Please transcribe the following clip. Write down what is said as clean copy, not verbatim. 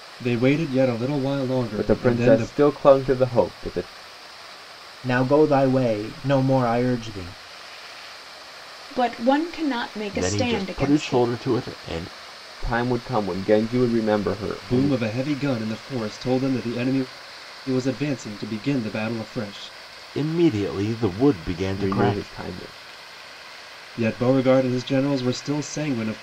They waited yet a little while longer, but the princess still clung to the hope that the... Now go thy way, no more I urge thee. But one cannot make a stand against it. Then he just put his shoulder to it, and time would come when Genji would remember her. The boom of a heavy gun in the forest told them that the enemy was advancing to begin the battle afresh. Immediately, the wood began to crack. Yet Beauregard and his generals were still sanguine of